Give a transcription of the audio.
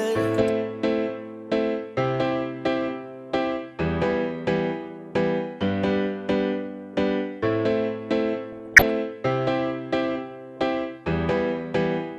(no speech)